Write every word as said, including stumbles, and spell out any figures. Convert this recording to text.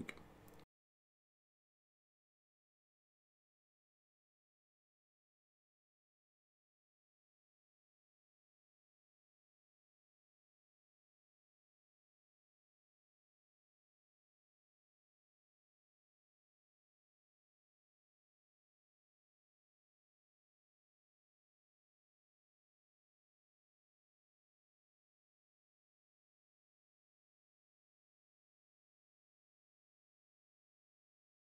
(no speech)